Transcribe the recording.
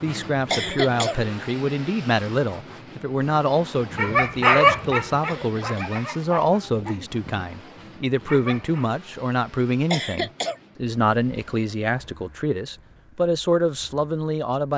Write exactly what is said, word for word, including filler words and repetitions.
These scraps of puerile pedantry would indeed matter little, if it were not also true that the alleged philosophical resemblances are also of these two kinds, either proving too much or not proving anything. It is not an ecclesiastical treatise, but a sort of slovenly autobiography